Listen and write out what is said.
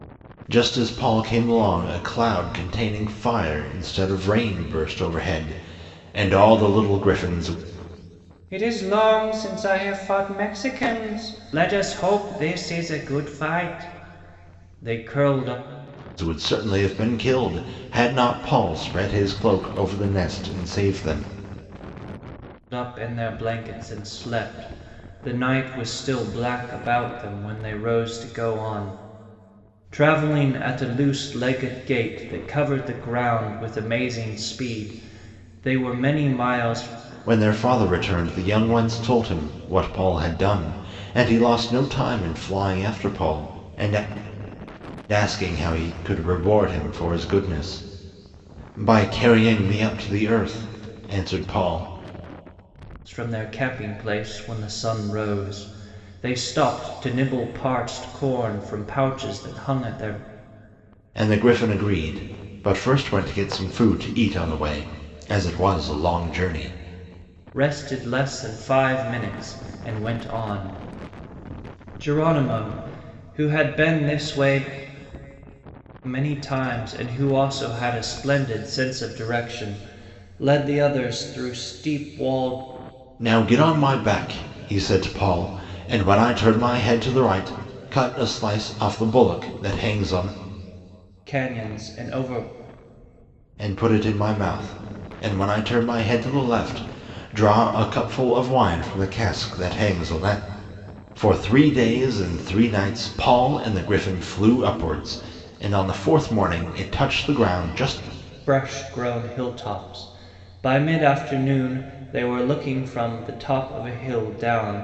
Just as Paul came along a cloud containing fire instead of rain burst overhead, and all the little griffins— "It is long since I have fought Mexicans. Let us hope this is a good fight." They curled up. Would certainly have been killed had not Paul spread his cloak over the nest and saved them. Up in their blankets and slept. The night was still black about them when they rose to go on. Traveling at a loose-legged gait that covered the ground with amazing speed, they were many miles. When their father returned, the young ones told him what Paul had done, and he lost no time in flying after Paul and asking how he could reward him for his goodness. "By carrying me up to the earth," answered Paul. From their camping place when the sun rose, they stopped to nibble parched corn from pouches that hung at their... And the griffin agreed, but first went to get some food to eat on the way, as it was a long journey. Rested less than 5 minutes and went on. Geronimo, who had been this way many times and who also had a splendid sense of direction, led the others through steep walled... "Now get on my back," he said to Paul, "and when I turn my head to the right, cut a slice off the bullock that hangs on canyons and over, and put it in my mouth, and when I turn my head to the left, draw a cupful of wine from the cask that hangs on that." For 3 days and 3 nights Paul and the griffin flew upwards, and on the 4th morning it touched the ground just brush-grown hilltops. By mid-afternoon they were looking from the top of a hill down